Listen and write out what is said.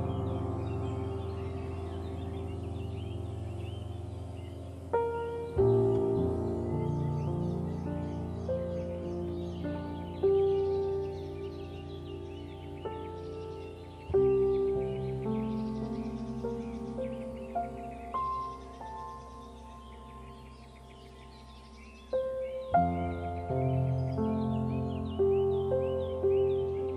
(no speech)